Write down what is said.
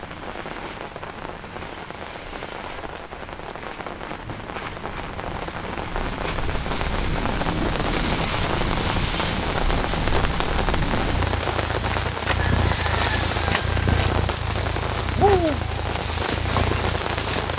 (no speech)